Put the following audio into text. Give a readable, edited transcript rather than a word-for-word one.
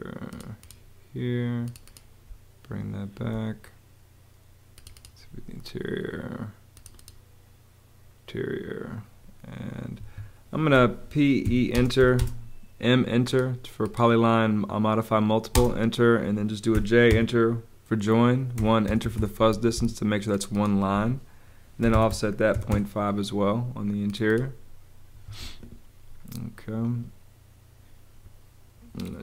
here, bring that back. So with the interior, and I'm gonna PE enter, M enter for polyline, I'll modify multiple, enter, and then just do a J enter for join, 1 enter for the fuzz distance to make sure that's one line, and then offset that 0.5 as well on the interior. Okay.